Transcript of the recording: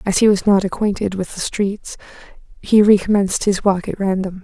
As he was not acquainted with the streets, he recommenced his walk at random.